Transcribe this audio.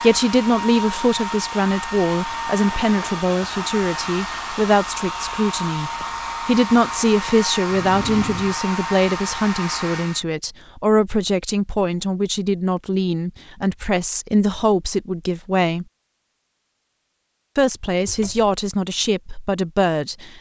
Yet she did not leave a foot of this granite wall, as impenetrable as futurity, without strict scrutiny. He did not see a fissure without introducing the blade of his hunting sword into it, or a projecting point on which he did not lean and press in the hopes it would give way. First place, his yacht is not a ship, but a bird,